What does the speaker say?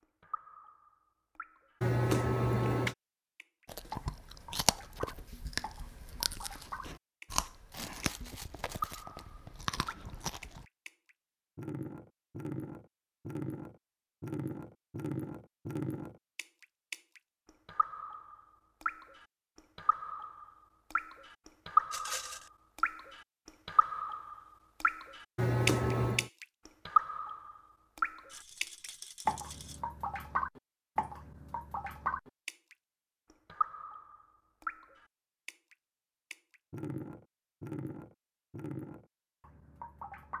(no speech)